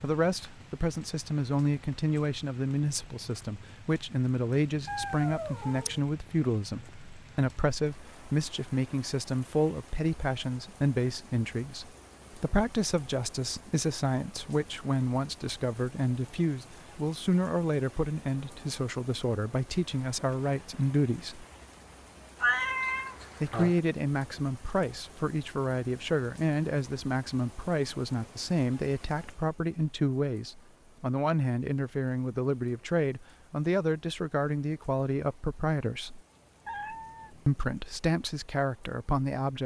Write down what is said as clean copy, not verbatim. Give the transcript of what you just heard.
For the rest, the present system is only a continuation of the municipal system, which, in the Middle Ages, sprang up in connection with feudalism, an oppressive, mischief-making system full of petty passions and base intrigues. The practice of justice is a science which, when once discovered and diffused, will sooner or later put an end to social disorder by teaching us our rights and duties. They created a maximum price for each variety of sugar, and as this maximum price was not the same, they attacked property in two ways. On the one hand, interfering with the liberty of trade, on the other, disregarding the equality of proprietors. Imprint stamps his character upon the object